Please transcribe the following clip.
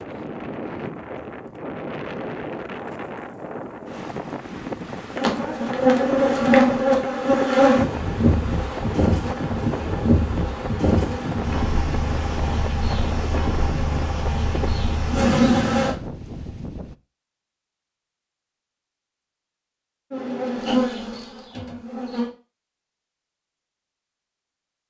(no speech)